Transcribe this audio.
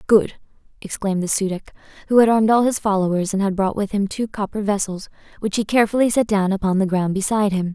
"Good," exclaimed the Sudak, who had armed all his followers and had brought with him 2 copper vessels, which he carefully set down upon the ground beside him.